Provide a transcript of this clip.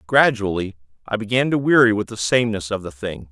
Gradually, I began to weary with the sameness of the thing.